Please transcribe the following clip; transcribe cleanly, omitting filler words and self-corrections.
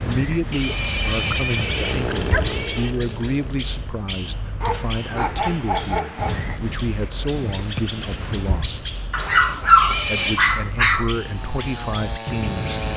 immediately our coming to anchor, we were agreeably surprised to find our timber here, which we had so long given up for lost, at which an emperor and 25 kings